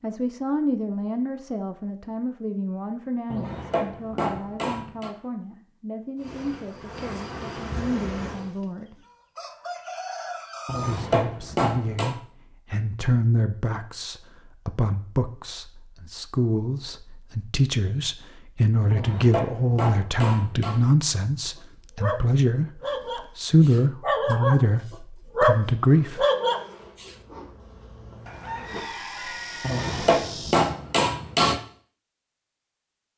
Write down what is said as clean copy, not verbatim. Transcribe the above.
As we saw neither land nor sail from the time of leaving Juan Fernandez until arriving in California, nothing of interest occurred but the Indians on board. All stops in the air and turn their backs upon books and schools and teachers in order to give all their time to nonsense and pleasure, sooner or later come to grief.